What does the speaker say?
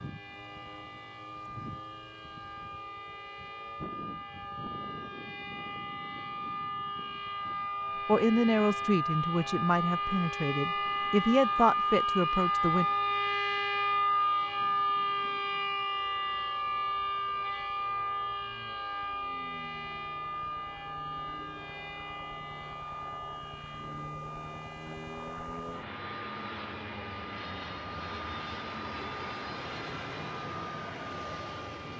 or in the narrow street into which it might have penetrated, if he had thought fit to approach the window.